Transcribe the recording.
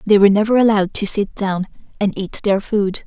They were never allowed to sit down and eat their food.